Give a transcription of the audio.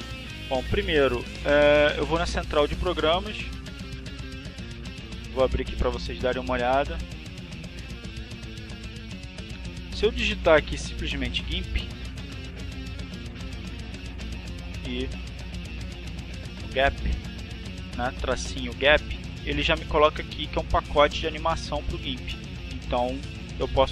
Bom, primeiro, eu vou na central de programas. Vou abrir aqui para vocês darem uma olhada. Se eu digitar aqui simplesmente GIMP e gap, né, tracinho gap, ele já me coloca aqui que é um pacote de animação para o GIMP. Então eu posso